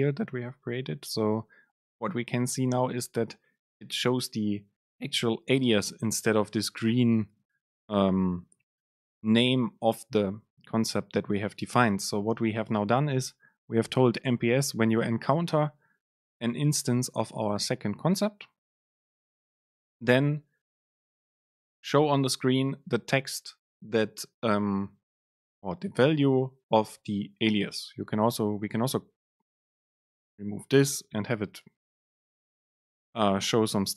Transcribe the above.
here that we have created. So what we can see now is that it shows the actual alias instead of this green name of the concept that we have defined. So what we have now done is we have told MPS, when you encounter an instance of our second concept, then show on the screen the text that or the value of the alias. We can also remove this and have it show some